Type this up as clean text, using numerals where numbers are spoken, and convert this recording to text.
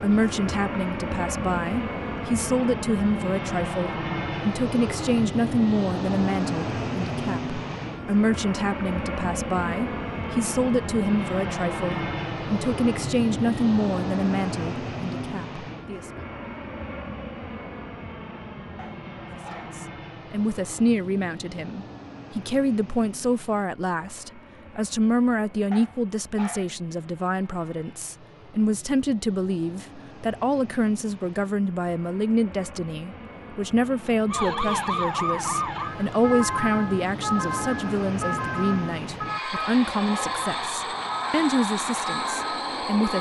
A merchant happening to pass by, he sold it to him for a trifle, and took in exchange nothing more than a mantle and a cap. A merchant happening to pass by, he sold it to him for a trifle, and took in exchange nothing more than a mantle and a cap. And with a sneer remounted him. He carried the point so far at last, as to murmur at the unequal dispensations of divine providence, and was tempted to believe that all occurrences were governed by a malignant destiny, which never failed to oppress the virtuous, and always crowned the actions of such villains as the Green Knight with uncommon success, and his assistants, and with a